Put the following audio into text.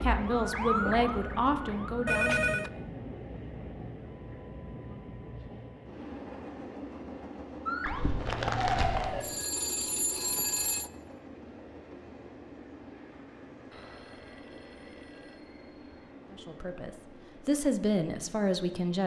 Captain Bill's wooden leg would often go down a little bit. Purpose. This has been, as far as we can judge,